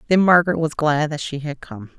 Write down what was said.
Then Margaret was glad that she had come.